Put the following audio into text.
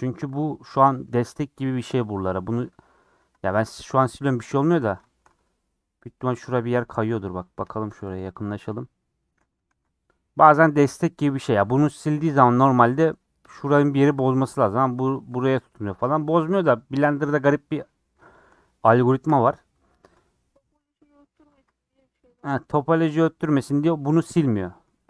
Çünkü bu şu an destek gibi bir şey buralara. Bunu ya ben şu an siliyorum, bir şey olmuyor da. Büyük ihtimal şuraya bir yer kayıyordur. Bak bakalım, şuraya yakınlaşalım. Bazen destek gibi bir şey ya. Bunu sildiği zaman normalde şuranın bir yeri bozması lazım. Ama buraya tutunuyor falan. Bozmuyor da Blender'da garip bir algoritma var. Topoloji öttürmesin diye bunu silmiyor.